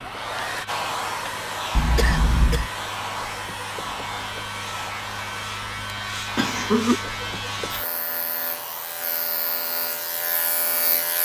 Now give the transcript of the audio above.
(no speech)